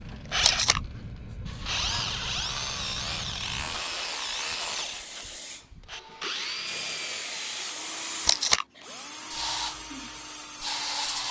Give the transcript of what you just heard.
(no speech)